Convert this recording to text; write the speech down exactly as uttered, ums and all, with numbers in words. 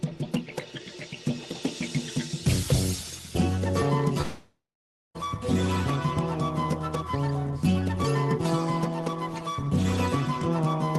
(no speech)